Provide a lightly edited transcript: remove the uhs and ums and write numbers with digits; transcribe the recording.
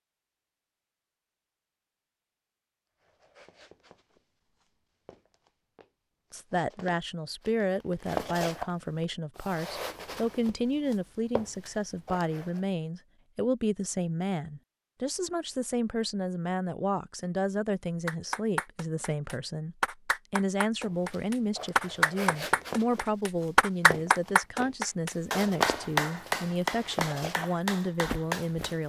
That rational spirit, with that vital conformation of parts, though continued in a fleeting successive body, remains, it will be the same man. Just as much the same person as a man that walks and does other things in his sleep is the same person, and is answerable for any mischief he shall do in it. The more probable opinion is that this consciousness is annexed to, and the affection of, one individual immaterial